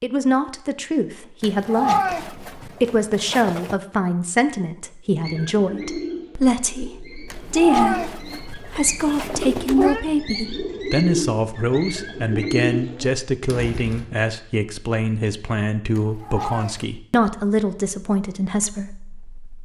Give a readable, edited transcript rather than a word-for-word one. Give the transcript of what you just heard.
It was not the truth he had loved. It was the show of fine sentiment he had enjoyed. Letty, dear, has God taken your baby? Denisov rose and began gesticulating as he explained his plan to Bolkonsky. Not a little disappointed in Hesper.